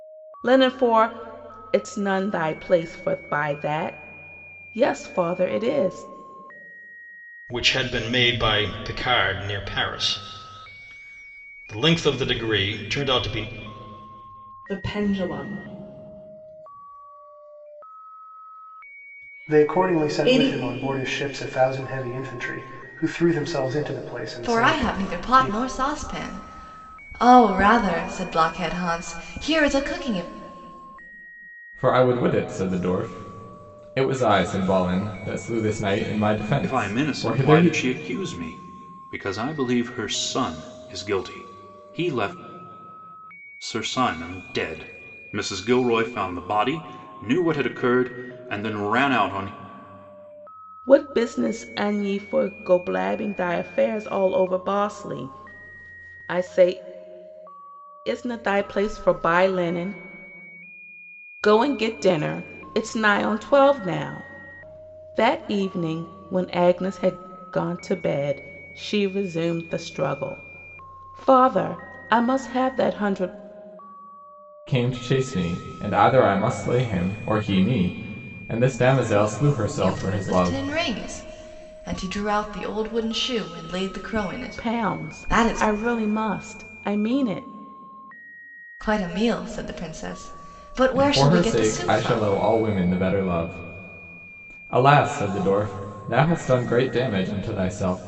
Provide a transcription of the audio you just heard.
Linen 4, it's none thy place for by that. Yes, father, it is. Which had been made by Picard near Paris. The length of the degree turned out to be the pendulum. They accordingly sent with him on board his ships 1,000 heavy infantry, who threw themselves into the place and For I have neither pot nor saucepan. Oh, rather, said Blockhead Hans, here is a cooking. For I would wit it, said the dwarf. It was I, said Balin, that slew this knight in my defence. If I am innocent, why did she accuse me? Because I believe her son is guilty. He left Sir Simon dead. Mrs. Gilroy found the body, knew what had occurred, and then ran out on. What business an ye for go blabbing thy affairs all over Bosley? I say, isn't it thy place for buy linen? Go and get dinner. It's nigh on 12 now. That evening, when Agnes had gone to bed, she resumed the struggle. Father, I must have that 100 came to chase me, and either I must slay him, or he me. And this damoiselle slew herself for his love. 10 rings. And he drew out the old wooden shoe and laid the crow in it. Pounds. That is. I really must. I mean it. Quite a meal, said the princess. But where shall we get the soup from? For her sake, I shall owe all women the better love. Alas, said the dwarf, thou hast done great damage unto thyself.